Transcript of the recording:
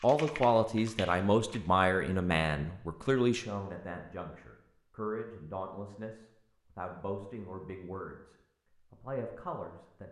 All the qualities that I most admire in a man were clearly shown at that juncture: courage and dauntlessness, without boasting or big words, a play of colors that